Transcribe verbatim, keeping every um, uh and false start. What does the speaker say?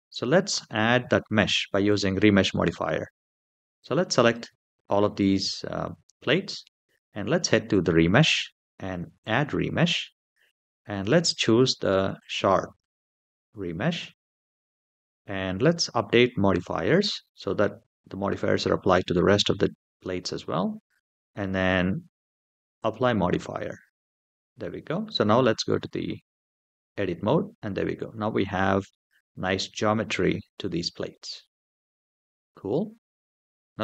So let's add that mesh by using remesh modifier. So let's select all of these uh, plates and let's head to the remesh and add remesh. And let's choose the sharp remesh. And let's update modifiers so that the modifiers are applied to the rest of the plates as well. And then apply modifier. There we go. So now let's go to the edit mode and there we go. Now we have nice geometry to these plates. Cool.